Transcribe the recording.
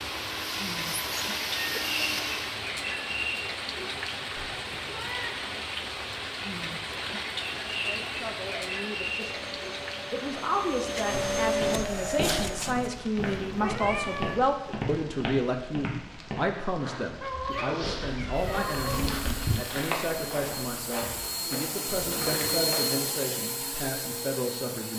It was obvious that, as an organization, the science community must also be welcome. In order to re-elect you, I promised them that I will spend all my energy, at any sacrifice to myself, to get the present Democratic administration passed in federal suffrage.